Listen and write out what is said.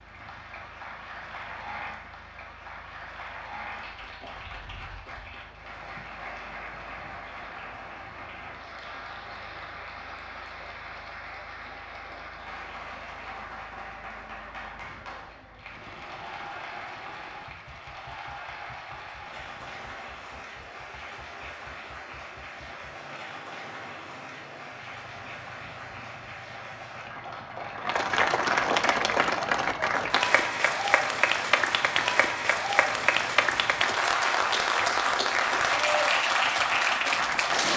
(no speech)